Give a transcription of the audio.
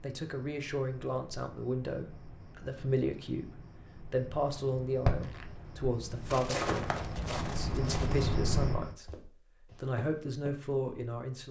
They took a reassuring glance out the window at the familiar cube, then passed along the aisle towards the farther end, into the visitor's sunlight. Then I hope there's no flaw in our